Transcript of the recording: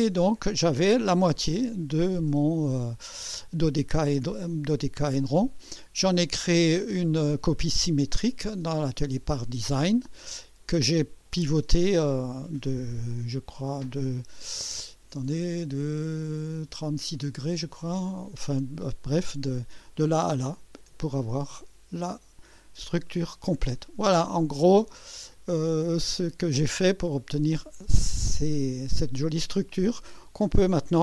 Et donc j'avais la moitié de mon dodécaédron. J'en ai créé une copie symétrique dans l'atelier Part Design que j'ai pivoté de 36 degrés je crois, enfin bref, de là à là pour avoir la structure complète. Voilà en gros ce que j'ai fait pour obtenir cette jolie structure qu'on peut maintenant